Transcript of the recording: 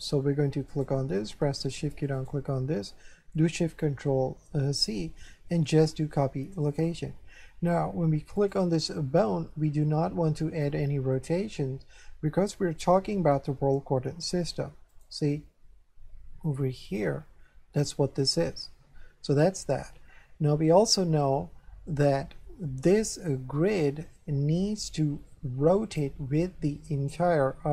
So we're going to click on this, press the shift key down, click on this, do shift control C, and just do copy location. Now when we click on this bone, we do not want to add any rotations because we're talking about the world coordinate system. See over here, that's what this is. So that's that. Now we also know that this grid needs to rotate with the entire